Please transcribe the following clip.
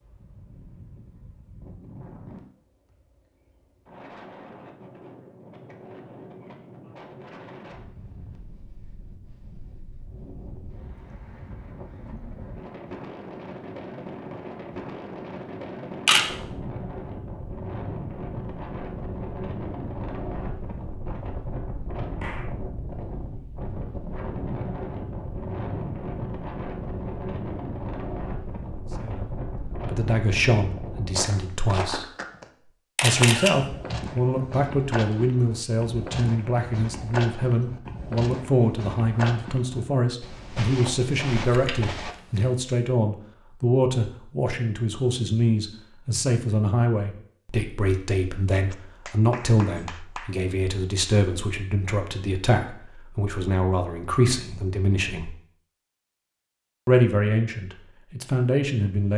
But the dagger shone and descended twice. Osric fell. One looked backward to where the windmill sails were turning black against the blue of heaven. One looked forward to the high ground of Tunstall Forest, and he was sufficiently directed and held straight on, the water washing to his horse's knees, as safe as on a highway. Dick breathed deep, and then, and not till then, he gave ear to the disturbance which had interrupted the attack, and which was now rather increasing than diminishing. Already very ancient, its foundation had been laid